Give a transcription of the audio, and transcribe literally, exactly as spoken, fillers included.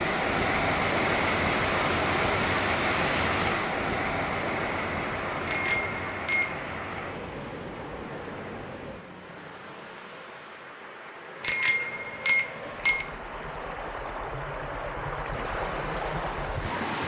(no speech)